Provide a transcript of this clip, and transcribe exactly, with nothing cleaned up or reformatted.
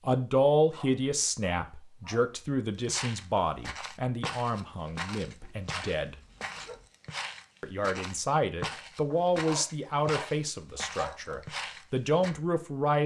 A dull, hideous snap jerked through the Diston's body, and the arm hung limp and dead. A yard inside it, the wall was the outer face of the structure. The domed roof rising